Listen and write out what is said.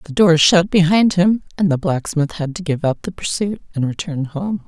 The door shut behind him, and the blacksmith had to give up the pursuit and return home.